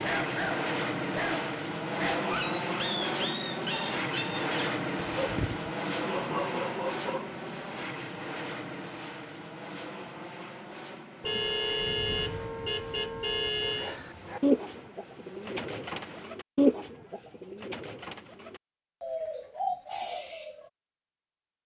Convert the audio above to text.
(no speech)